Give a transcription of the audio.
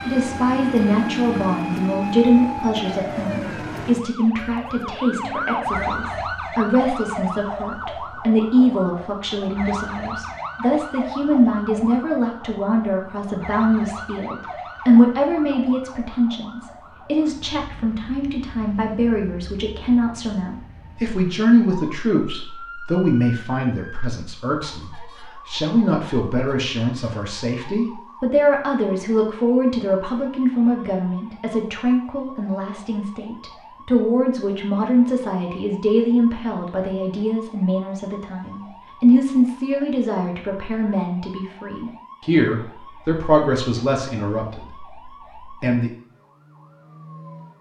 Despite the natural bond and legitimate pleasures at home, is to contract a taste for exercise, a restlessness of heart, and the evil of fluctuating desires. Thus the human mind is never left to wander across a boundless field, and whatever may be its pretensions, it is checked from time to time by barriers which it cannot surmount. If we journey with the troops, though we may find their presence irksome, shall we not feel better assurance of our safety? But there are others who look forward to the republican form of government as a tranquil and lasting state, towards which modern society is daily impelled by the ideas and manners of the time, and who sincerely desire to prepare men to be free. Here, their progress was less interrupted, and